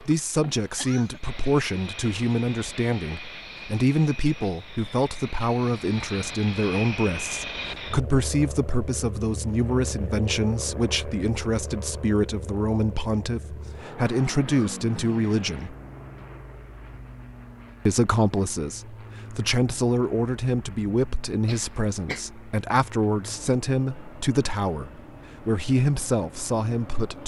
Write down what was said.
These subjects seemed proportioned to human understanding, and even the people who felt the power of interest in their own breasts could perceive the purpose of those numerous inventions which the interested spirit of the Roman pontiff had introduced into religion. His accomplices, the chancellor ordered him to be whipped in his presence, and afterwards sent him to the tower, where he himself saw him put